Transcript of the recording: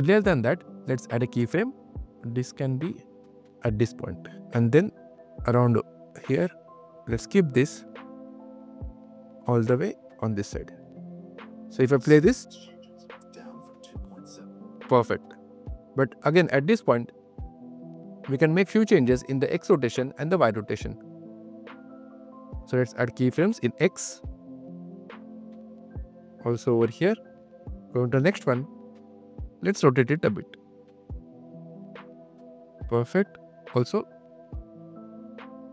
Earlier than that, let's add a keyframe. This can be at this point, and then around here, let's keep this all the way on this side. So if I play this, perfect. But again, at this point, we can make few changes in the X rotation and the Y rotation. So let's add keyframes in X. Also over here, going to the next one, let's rotate it a bit. Perfect. Also,